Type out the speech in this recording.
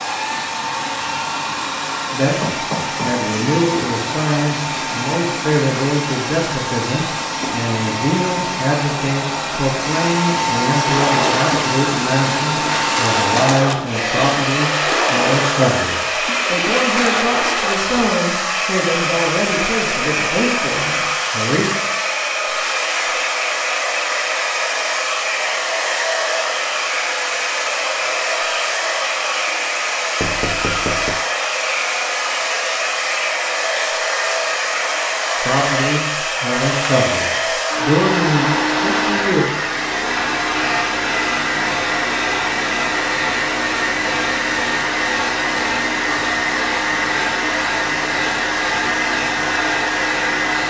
that renew the science most favorable to despotism, and a venal advocate proclaimed the emperor's absolute management of the lives and property of his subjects. A boyhood looks to the stone where they have already placed it as a base for him. Property of his subjects. During the 60 years